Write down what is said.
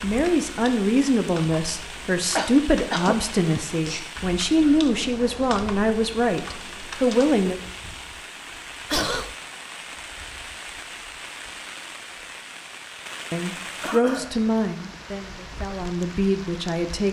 Mary's unreasonableness, her stupid obstinacy, when she knew she was wrong and I was right, her willingness... rose to mind. Then they fell on the bead which I had taken.